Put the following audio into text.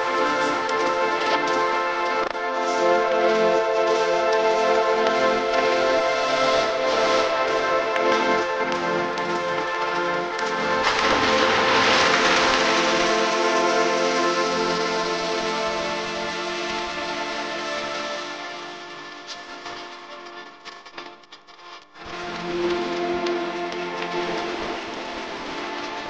(no speech)